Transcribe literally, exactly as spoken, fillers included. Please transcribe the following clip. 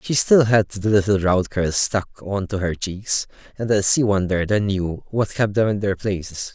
She still had the little round curls stuck onto her cheeks, and Elsie wondered and knew what kept them in their places.